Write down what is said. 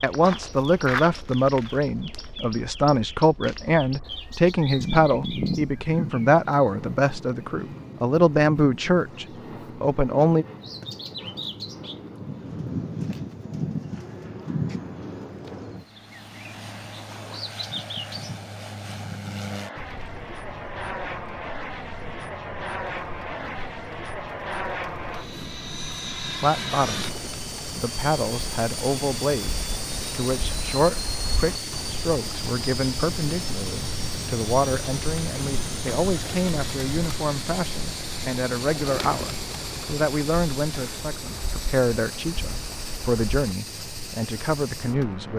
At once the liquor left the muddled brain of the astonished culprit, and, taking his paddle, he became from that hour the best of the crew. A little bamboo church, open only flat bottom. The paddles had oval blades, to which short, quick strokes were given perpendicularly to the water entering and leaving. They always came after a uniform fashion and at a regular hour, so that we learned when to expect them to prepare their chicha for the journey and to cover the canoes with